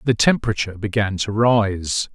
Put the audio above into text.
The temperature began to rise.